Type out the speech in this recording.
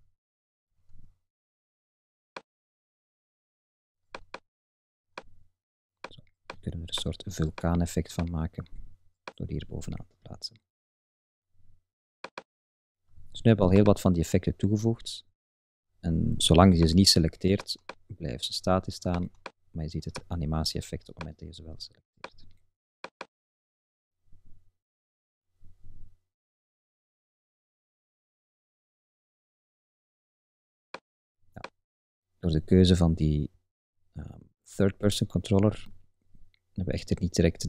Zo, hier kunnen we er een soort vulkaaneffect van maken door hier bovenaan te plaatsen. Dus nu hebben we al heel wat van die effecten toegevoegd. En zolang je ze niet selecteert, blijven ze statisch staan. Maar je ziet het animatie-effect op het moment dat je ze wel selecteert. Ja. Door de keuze van die third-person controller hebben we echter niet direct